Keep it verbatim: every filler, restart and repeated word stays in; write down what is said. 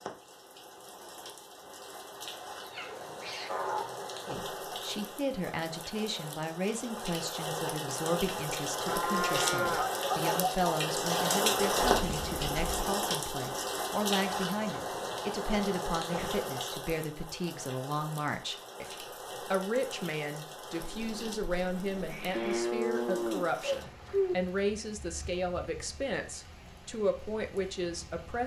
She hid her agitation by raising questions of absorbing interest to the countryside. The young fellows went ahead of their company to the next halting place, or lagged behind it. It depended upon their fitness to bear the fatigues of a long march. A rich man diffuses around him an atmosphere of corruption and raises the scale of expense to a point which is oppressive.